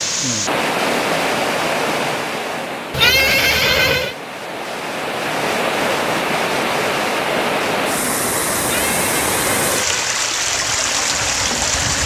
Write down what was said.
(no speech)